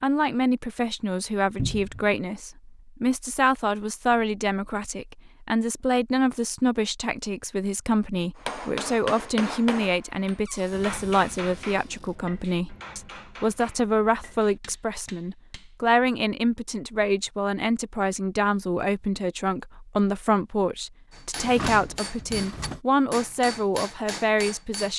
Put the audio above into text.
Unlike many professionals who have achieved greatness, Mr. Southard was thoroughly democratic and displayed none of the snobbish tactics with his company, which so often humiliate and embitter the lesser lights of a theatrical company. Was that of a wrathful expressman, glaring in impotent rage while an enterprising damsel opened her trunk on the front porch to take out or put in one or several of her various possessions.